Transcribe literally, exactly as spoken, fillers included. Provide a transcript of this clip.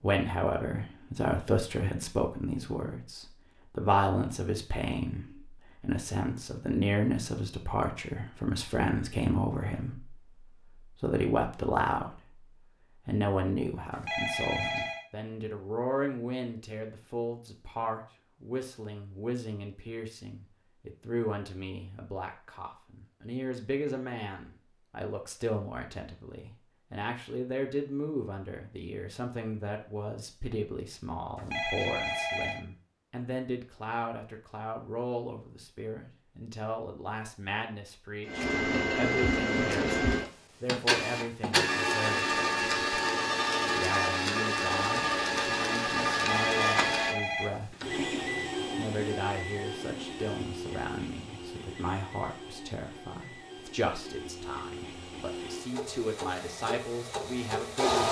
When, however, Zarathustra had spoken these words, the violence of his pain and a sense of the nearness of his departure from his friends came over him, so that he wept aloud, and no one knew how to console him. Then did a roaring wind tear the folds apart, whistling, whizzing, and piercing. It threw unto me a black coffin, an ear as big as a man. I looked still more attentively, and actually there did move under the ear something that was pitiably small and poor and slim. And then did cloud after cloud roll over the spirit, until at last madness preached, everything perished, therefore everything was deserted. Reality moved on, and a small breath. Never did I hear such stillness around me, so that my heart was terrified. Just its time, but see to it, my disciples, that we have a good